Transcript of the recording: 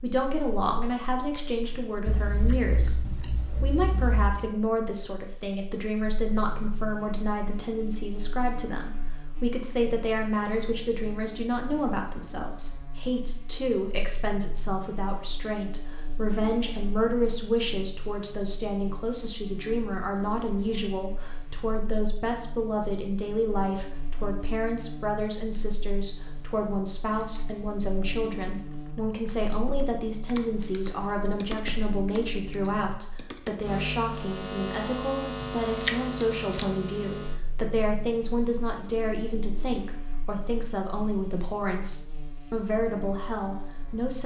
We don't get along and I haven't exchanged a word with her in years. We might perhaps ignore this sort of thing if the dreamers did not confirm or deny the tendencies ascribed to them. We could say that they are matters which the dreamers do not know about themselves. Hate, too, expends itself without restraint. Revenge and murderous wishes towards those standing closest to the dreamer are not unusual, toward those best beloved in daily life, toward parents, brothers, and sisters, toward one's spouse and one's own children. One can say only that these tendencies are of an objectionable nature throughout, that they are shocking from an ethical, aesthetic, and social point of view, that they are things one does not dare even to think, or thinks of only with abhorrence. A veritable hell, no